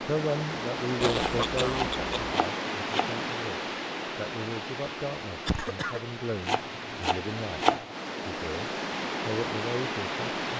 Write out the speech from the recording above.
the one that we will forego the flesh and forsake the works, that we will give up darkness and coven gloom and live in light, because, though it arose with such